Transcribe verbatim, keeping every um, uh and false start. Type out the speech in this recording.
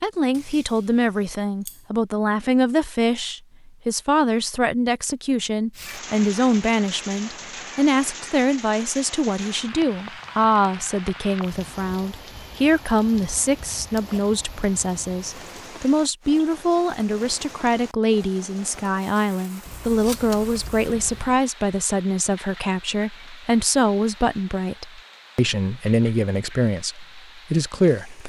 At length he told them everything, about the laughing of the fish, his father's threatened execution, and his own banishment, and asked their advice as to what he should do. "Ah," said the king with a frown, "here come the six snub-nosed princesses, the most beautiful and aristocratic ladies in Sky Island." The little girl was greatly surprised by the suddenness of her capture, and so was Button-Bright. In any given experience, it is clear